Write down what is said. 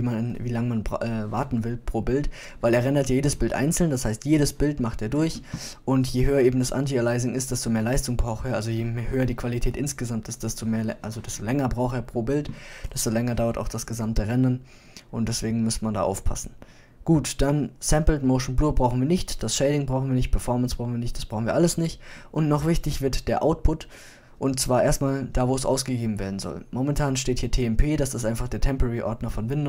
wie lange man warten will pro Bild, weil er rendert ja jedes Bild einzeln, das heißt jedes Bild macht er durch und je höher eben das Anti-Aliasing ist, desto mehr Leistung braucht er, also je höher die Qualität insgesamt ist, desto länger braucht er pro Bild, desto länger dauert auch das gesamte Rendern und deswegen muss man da aufpassen. Gut, dann Sampled Motion Blur brauchen wir nicht, das Shading brauchen wir nicht, Performance brauchen wir nicht, das brauchen wir alles nicht. Und noch wichtig wird der Output, und zwar erstmal da, wo es ausgegeben werden soll. Momentan steht hier TMP, das ist einfach der Temporary Ordner von Windows.